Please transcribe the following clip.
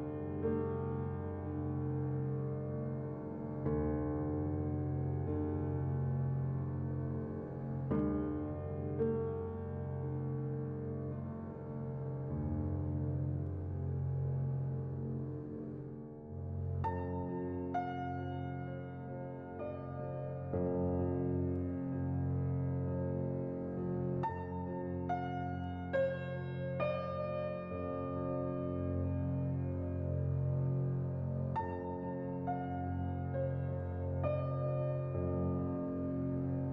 (no speech)